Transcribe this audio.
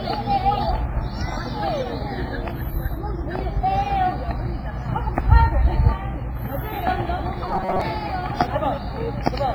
(no speech)